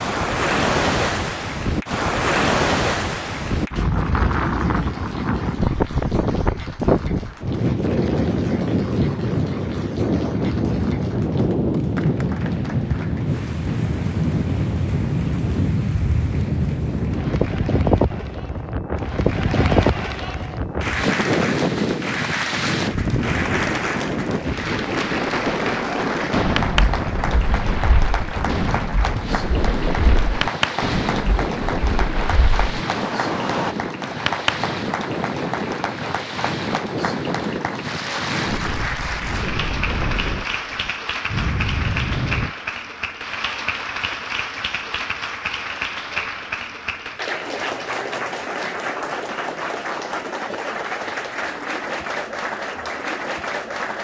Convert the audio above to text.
(no speech)